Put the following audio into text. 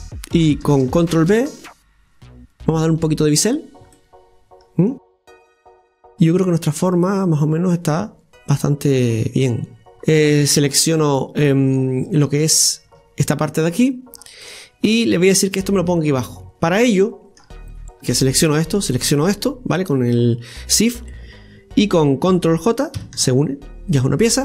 Y con control B vamos a dar un poquito de bisel. Y yo creo que nuestra forma más o menos está bastante bien. Selecciono lo que es esta parte de aquí y le voy a decir que esto me lo pongo aquí abajo. Para ello, que selecciono esto, ¿vale? Con el Shift y con control J se une, ya es una pieza.